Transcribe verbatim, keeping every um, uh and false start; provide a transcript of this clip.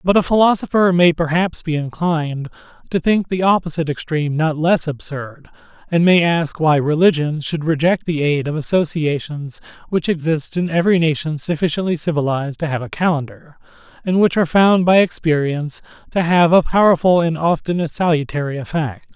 But a philosopher may perhaps be inclined to think the opposite extreme not less absurd, and may ask why religion should reject the aid of associations which exist in every nation sufficiently civilized to have a calendar, and which are found by experience to have a powerful and often a salutary effect.